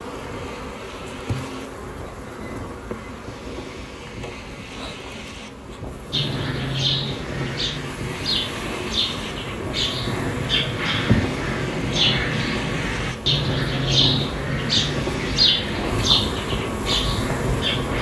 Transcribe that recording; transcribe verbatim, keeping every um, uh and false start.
(no speech)